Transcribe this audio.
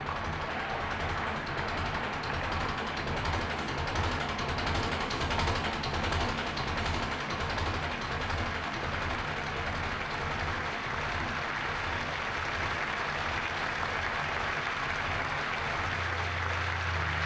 (no speech)